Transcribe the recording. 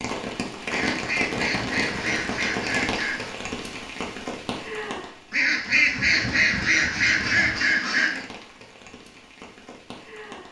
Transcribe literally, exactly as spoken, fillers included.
(no speech)